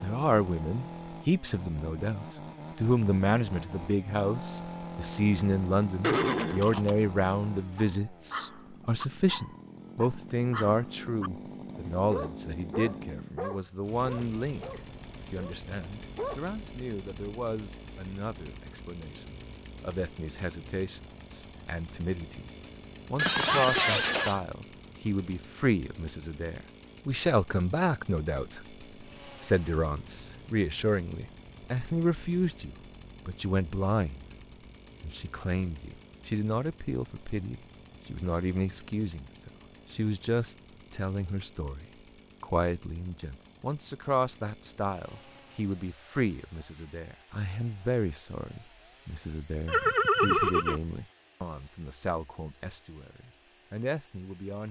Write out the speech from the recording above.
There are women, heaps of them no doubt, to whom the management of the big house, the season in London, the ordinary round of visits, are sufficient. Both things are true. The knowledge that he did care for me was the one link, you understand." Durrance knew that there was another explanation of Ethne's hesitations and timidities. Once across that stile, he would be free of Mrs. Adair. "We shall come back, no doubt," said Durrance, reassuringly. "Ethne refused you, but you went blind, and she claimed you. She did not appeal for pity. She was not even excusing herself. She was just telling her story, quietly and gently. Once across that stile, he would be free of Mrs. Adair. "I am very sorry, Mrs. Adair," he repeated lamely. On from the Salcombe estuary, and Ethne will be on